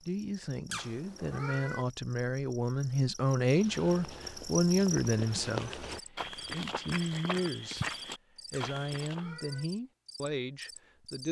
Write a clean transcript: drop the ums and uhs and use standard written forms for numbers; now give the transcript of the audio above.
Do you think, Jude, that a man ought to marry a woman his own age or one younger than himself? 18 years. As I am than he? Age. The